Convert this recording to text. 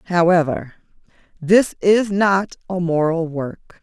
However, this is not a moral work.